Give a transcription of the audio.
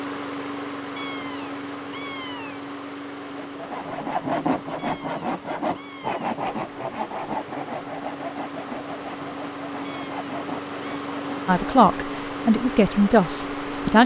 o'clock, and it was getting dusk, but as